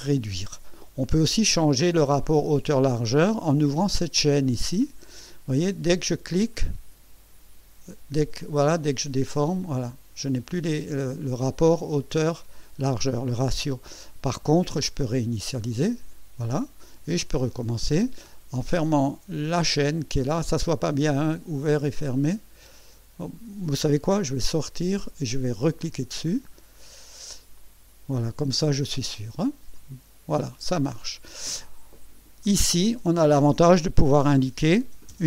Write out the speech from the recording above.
réduire. On peut aussi changer le rapport hauteur-largeur en ouvrant cette chaîne ici. Vous voyez, dès que je clique, dès que je déforme, voilà, je n'ai plus le rapport hauteur-largeur, le ratio. Par contre, je peux réinitialiser, voilà, et je peux recommencer en fermant la chaîne qui est là. Ça ne soit pas bien ouvert et fermé. Vous savez quoi? Je vais sortir et je vais recliquer dessus. Voilà, comme ça je suis sûr. Hein? Voilà, ça marche. Ici, on a l'avantage de pouvoir indiquer